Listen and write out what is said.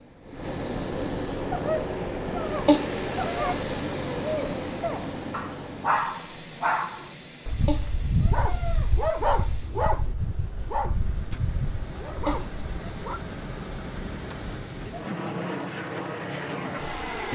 (no speech)